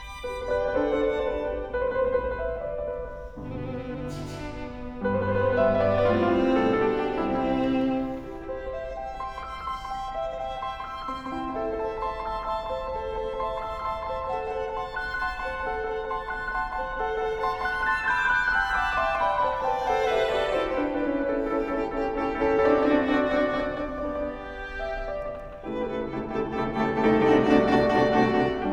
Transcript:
(no speech)